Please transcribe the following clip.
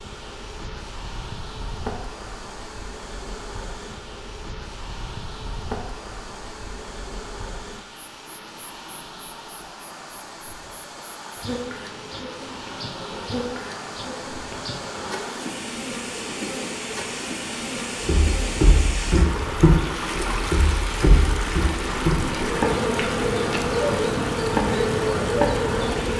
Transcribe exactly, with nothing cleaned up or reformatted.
(no speech)